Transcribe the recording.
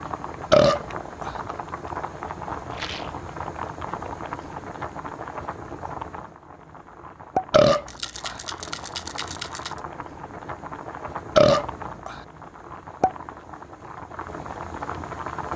(no speech)